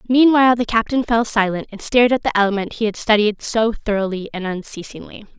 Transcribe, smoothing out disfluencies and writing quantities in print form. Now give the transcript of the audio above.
Meanwhile, the captain fell silent and stared at the element he had studied so thoroughly and unceasingly.